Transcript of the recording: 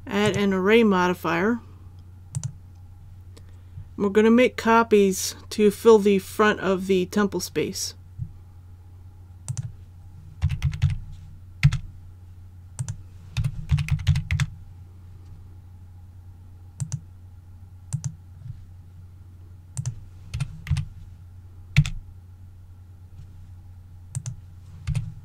Add an array modifier. We're going to make copies to fill the front of the temple space.